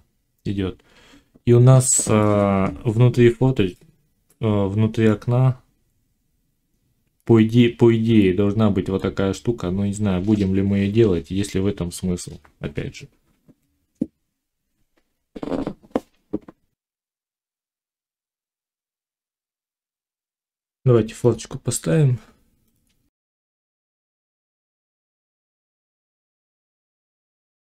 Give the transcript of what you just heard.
идет. И у нас внутри фото, внутри окна, по идее должна быть вот такая штука, но не знаю, будем ли мы ее делать, есть ли в этом смысл, опять же. Давайте флешечку поставим.